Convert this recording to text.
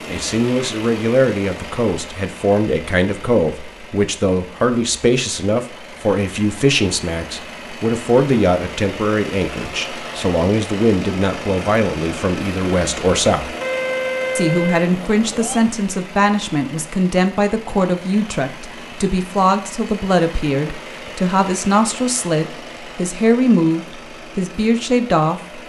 A sinuous irregularity of the coast had formed a kind of cove, which, though hardly spacious enough for a few fishing smacks, would afford the yacht a temporary anchorage, so long as the wind did not blow violently from either west or south. He who had infringed the sentence of banishment was condemned by the court of Utrecht to be flogged till the blood appeared, to have his nostrils slit, his hair removed, his beard shaved off,